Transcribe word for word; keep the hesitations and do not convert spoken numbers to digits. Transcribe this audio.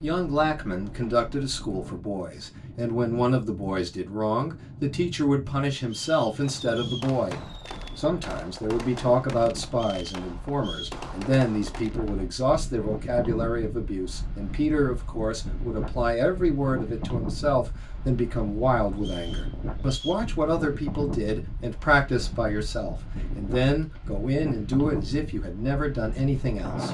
Young Lackman conducted a school for boys, and when one of the boys did wrong, the teacher would punish himself instead of the boy. Sometimes there would be talk about spies and informers, and then these people would exhaust their vocabulary of abuse, and Peter, of course, would apply every word of it to himself, then become wild with anger. You must watch what other people did and practice by yourself, and then go in and do it as if you had never done anything else.